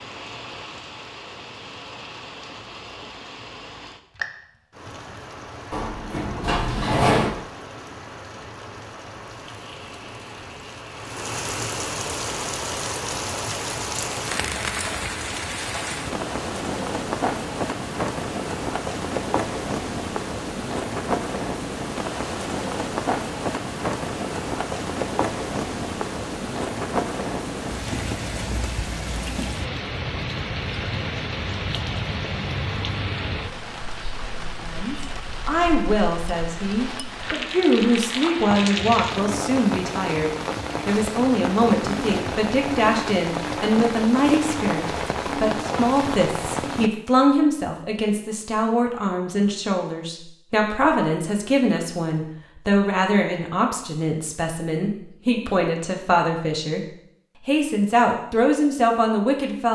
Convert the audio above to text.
I will, says he, but you who sleep while you walk will soon be tired. There was only a moment to think, but Dick dashed in, and with a mighty spirit, but small fists, he flung himself against the stalwart arms and shoulders. Now Providence has given us one, though rather an obstinate specimen, he pointed to Father Fisher. Hastens out, throws himself on the wicked fellow